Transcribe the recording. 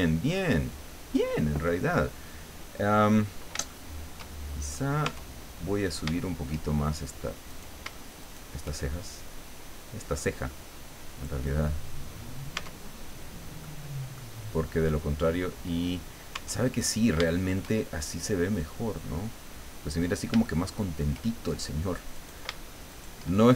Bien en realidad. Quizá voy a subir un poquito más estas cejas. Esta ceja, en realidad. Porque de lo contrario, y sabe que sí, realmente así se ve mejor, ¿no? Pues se mira así como que más contentito el señor. No